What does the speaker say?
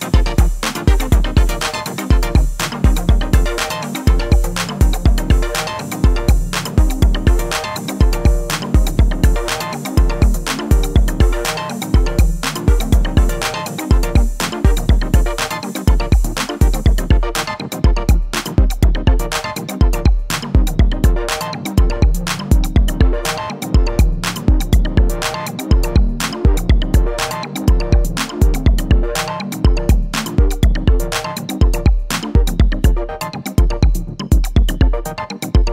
(no speech)